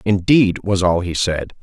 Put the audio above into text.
indeed, was all he said.